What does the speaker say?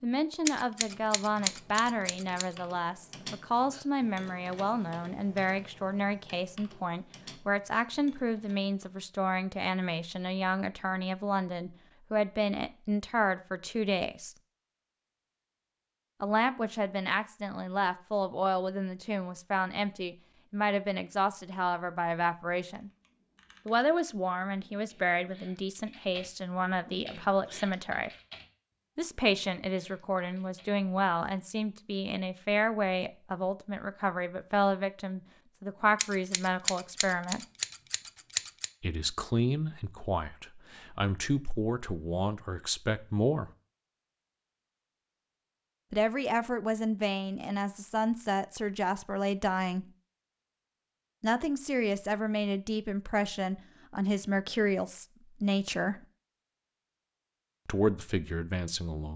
the mention of the galvanic battery nevertheless recalls to my memory a well-known and very extraordinary case in point where its action proved the means of restoring to animation a young attorney of London who had been interred for 2 days. A lamp which had been accidentally left full of oil within the tomb was found empty. It might have been exhausted, however, by evaporation. The weather was warm, and he was buried with indecent haste in one of the public cemeteries. This patient, it is recorded, was doing well, and seemed to be in a fair way of ultimate recovery, but fell a victim to the quackeries of medical experiment. It is clean and quiet. I am too poor to want or expect more. But every effort was in vain, and as the sun set, Sir Jasper lay dying. Nothing serious ever made a deep impression on his mercurial nature. Toward the figure advancing along